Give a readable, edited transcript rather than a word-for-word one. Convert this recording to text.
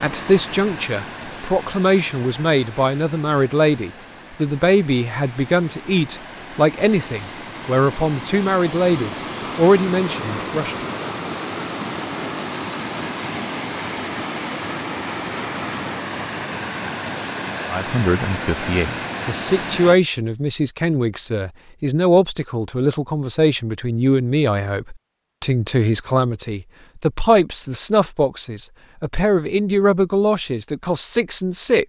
At this juncture, proclamation was made by another married lady that the baby had begun to eat like anything, whereupon the two married ladies already mentioned rushed. The situation of Mrs. Kenwigs, sir, is no obstacle to a little conversation between you and me, I hope. To his calamity, the pipes, the snuff boxes, a pair of India rubber galoshes that cost 6 and 6,